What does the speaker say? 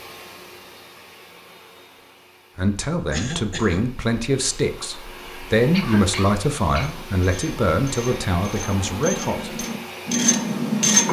And tell them to bring plenty of sticks. Then you must light a fire and let it burn till the tower becomes red hot.